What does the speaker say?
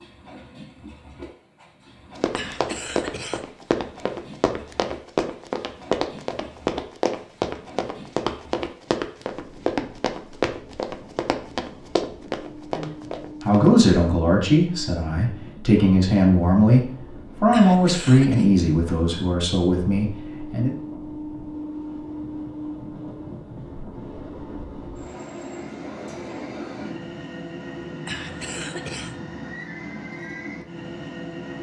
"How goes it, Uncle Archie?" said I, taking his hand warmly, for I am always free and easy with those who are so with me,